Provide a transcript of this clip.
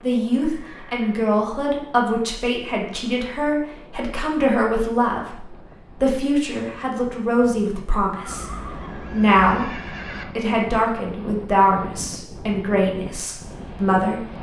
The youth and girlhood of which fate had cheated her had come to her with love. The future had looked rosy with promise. Now it had darkened with dourness and grayness. Mother,